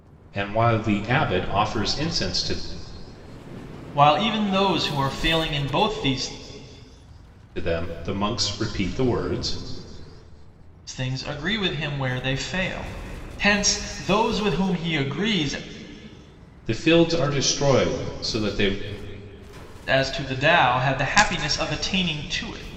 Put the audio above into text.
and while the abbot offers incense to them, while even those who are failing in both these to them, the monks repeat the words, things agree with him where they fail. Hence, those with whom he agrees, the fields are destroyed, so that they, as to the Tao, have the happiness of attaining to it.